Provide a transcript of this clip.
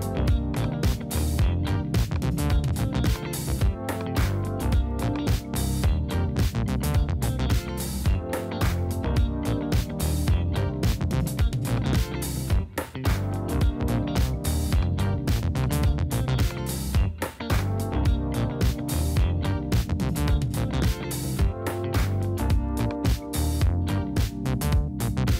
(no speech)